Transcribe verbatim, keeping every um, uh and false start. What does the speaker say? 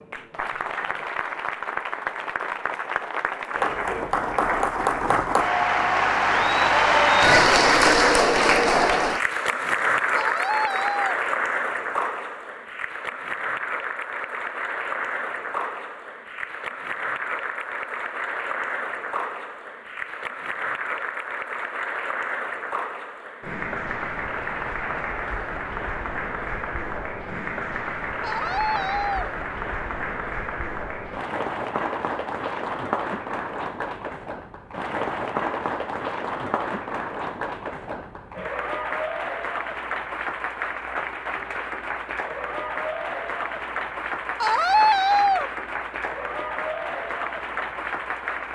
(no speech)